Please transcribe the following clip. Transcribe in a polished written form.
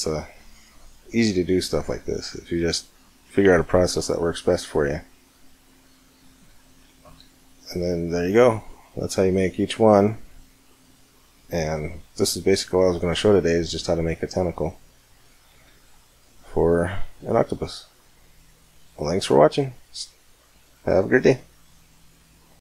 It's easy to do stuff like this if you just figure out a process that works best for you. And then there you go. That's how you make each one. And this is basically what I was going to show today, is just how to make a tentacle for an octopus. Well, thanks for watching. Have a great day.